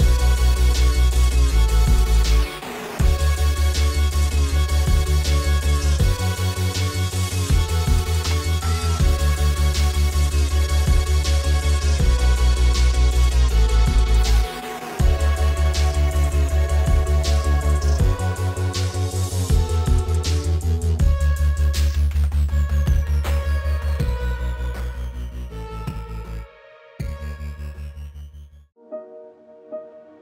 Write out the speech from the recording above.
(no speech)